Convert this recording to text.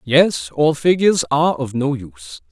Yes, all figures are of no use.